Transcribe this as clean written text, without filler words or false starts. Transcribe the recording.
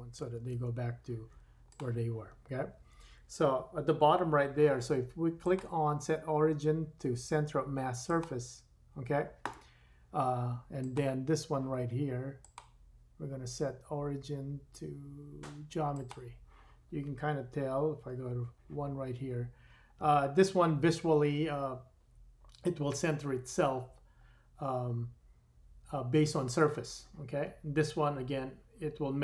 so that they go back to where they were. Okay, so at the bottom right there, so if we click on set origin to center of mass surface, okay, and then this one right here, we're going to set origin to geometry. You can kind of tell if I go to one right here, this one visually it will center itself based on surface. Okay, this one again, it will